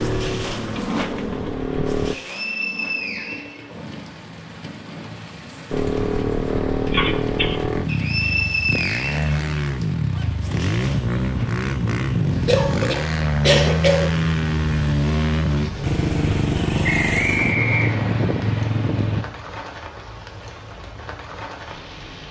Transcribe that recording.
(no speech)